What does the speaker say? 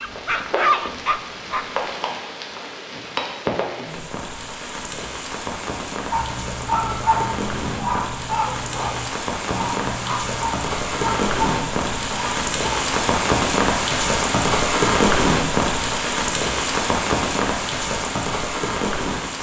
(no speech)